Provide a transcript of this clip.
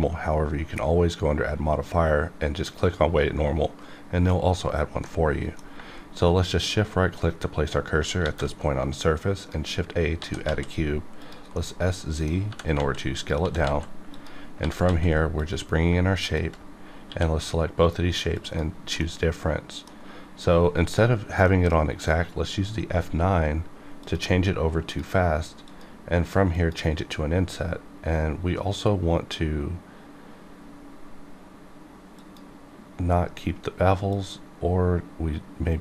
However, you can always go under add modifier and just click on weight normal, and they'll also add one for you. So let's just shift right click to place our cursor at this point on the surface, and shift A to add a cube. Let's SZ in order to scale it down, and from here we're just bringing in our shape, and let's select both of these shapes and choose difference. So instead of having it on exact, let's use the F9 to change it over to fast, and from here change it to an inset. And we also want to not keep the bevels, or we maybe